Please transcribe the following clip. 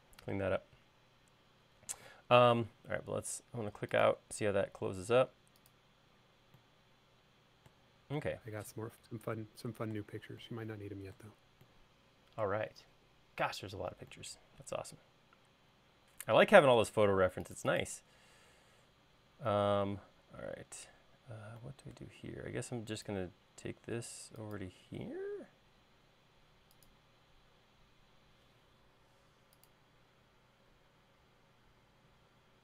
Clean that up. All right, but I'm gonna click out, see how that closes up. Okay. I got some fun new pictures. You might not need them yet though. All right. Gosh, there's a lot of pictures. That's awesome. I like having all this photo reference. It's nice. All right. What do we do here? I guess I'm just gonna take this over to here.